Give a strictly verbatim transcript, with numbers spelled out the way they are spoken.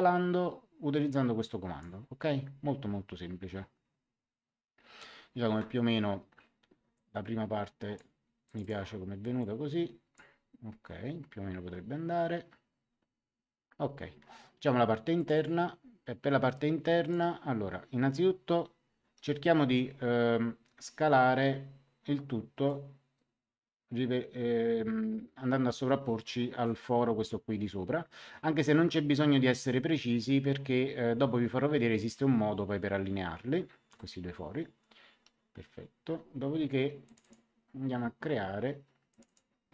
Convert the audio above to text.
utilizzando questo comando, ok? Molto molto semplice. Diciamo che più o meno la prima parte mi piace come è venuta così, ok, più o meno potrebbe andare, ok. Facciamo la parte interna, e per la parte interna, allora, innanzitutto cerchiamo di ehm, scalare il tutto ehm, andando a sovrapporci al foro questo qui di sopra, anche se non c'è bisogno di essere precisi, perché eh, dopo vi farò vedere esiste un modo poi per allinearli, questi due fori, perfetto. Dopodiché andiamo a creare